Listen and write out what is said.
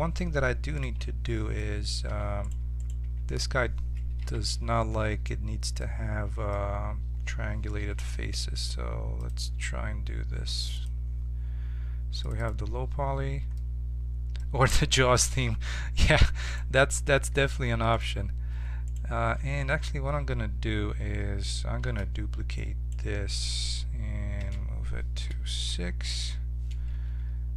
One thing that I do need to do is this guy does not like, it needs to have triangulated faces, so let's try and do this. So we have the low poly or the Jaws theme. Yeah, that's definitely an option. And actually what I'm gonna do is I'm gonna duplicate this and move it to 6.